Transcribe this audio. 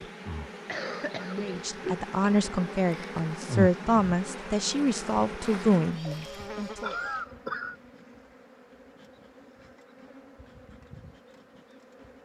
Enraged at the honors conferred on Sir Thomas, that she resolved to ruin him.